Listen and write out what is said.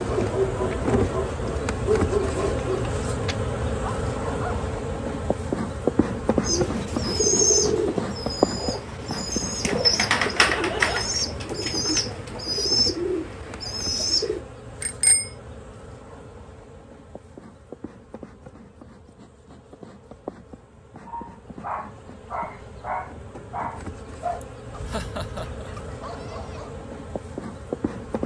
(no speech)